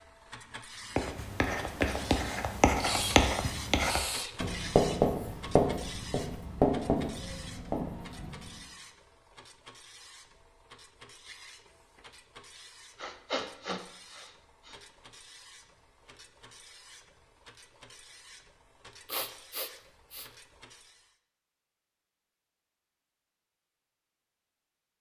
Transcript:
(no speech)